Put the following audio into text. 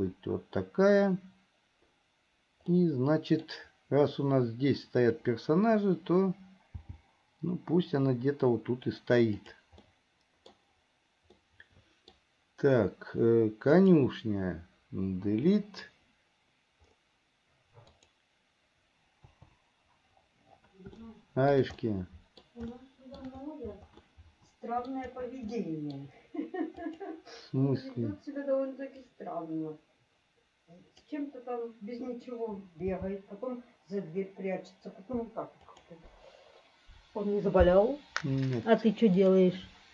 Вот такая. И значит, раз у нас здесь стоят персонажи, то ну, пусть она где-то вот тут и стоит. Так, конюшня. Delete. Аишки. У нас туда новое странное поведение. В смысле? Ведет себя довольно-таки странно. С чем-то там без ничего бегает, потом за дверь прячется, потом как-то. Он не заболел? Нет. А ты что делаешь?